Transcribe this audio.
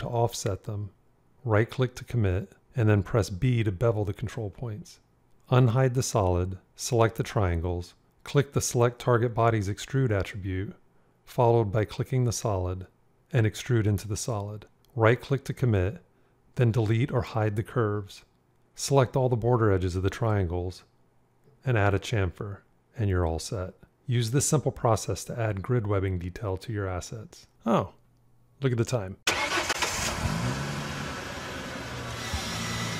to offset them, right-click to commit, and then press B to bevel the control points. Unhide the solid, select the triangles, click the Select Target Bodies Extrude attribute, followed by clicking the solid, and extrude into the solid. Right-click to commit, then delete or hide the curves. Select all the border edges of the triangles, and add a chamfer, and you're all set. Use this simple process to add grid webbing detail to your assets. Oh, look at the time.